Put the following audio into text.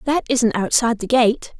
That isn't outside the gate.